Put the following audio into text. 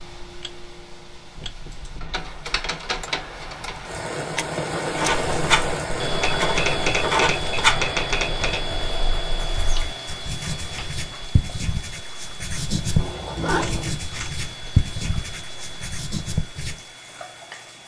(no speech)